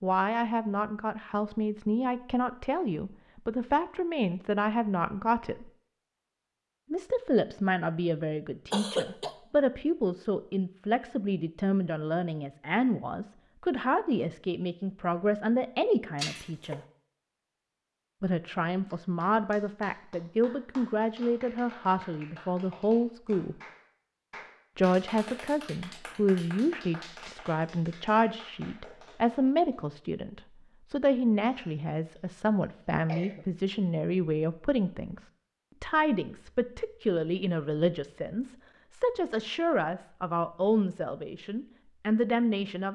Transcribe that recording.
Why I have not got housemaid's knee I cannot tell you, but the fact remains that I have not got it. Mr. Phillips might not be a very good teacher, but a pupil so inflexibly determined on learning as Anne was could hardly escape making progress under any kind of teacher. But her triumph was marred by the fact that Gilbert congratulated her heartily before the whole school. George has a cousin who is usually described in the charge sheet as a medical student, so that he naturally has a somewhat family, physicianary way of putting things. Tidings, particularly in a religious sense, such as assure us of our own salvation and the damnation of